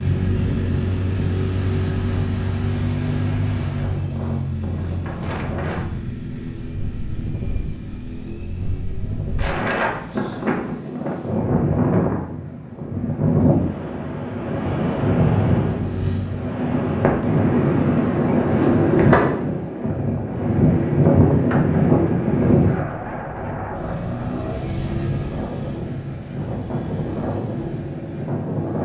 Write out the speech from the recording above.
(no speech)